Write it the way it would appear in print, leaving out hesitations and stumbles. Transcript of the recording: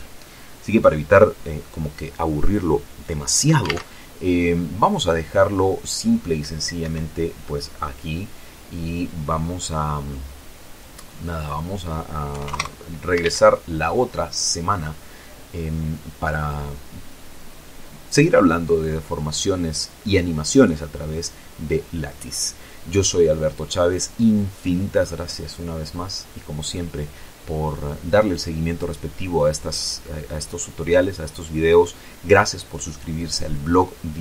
Así que para evitar como que aburrirlo demasiado, vamos a dejarlo simple y sencillamente pues aquí, y vamos a regresar la otra semana para seguir hablando de deformaciones y animaciones a través de Lattice. Yo soy Alberto Chávez, infinitas gracias una vez más y como siempre por darle el seguimiento respectivo a estos tutoriales, a estos videos. Gracias por suscribirse al blog